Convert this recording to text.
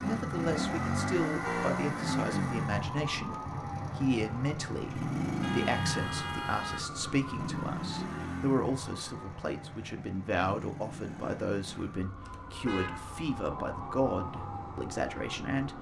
Nevertheless, we can still, by the exercise of the imagination, hear mentally the accents of the artist speaking to us. There were also silver plates which had been vowed or offered by those who had been cured of fever by the god. Exaggeration, and